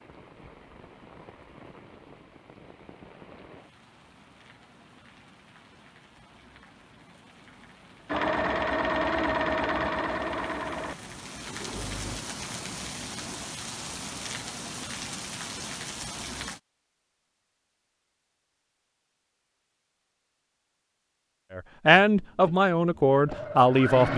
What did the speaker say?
And of my own accord, I'll leave off